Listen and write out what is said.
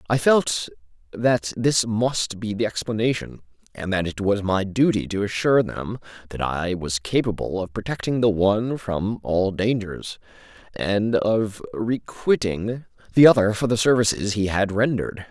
I felt that this must be the explanation, and that it was my duty to assure them that I was capable of protecting the one from all dangers, and of requiting the other for the services he had rendered.